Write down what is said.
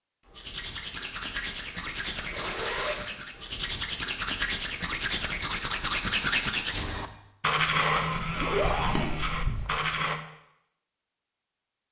(no speech)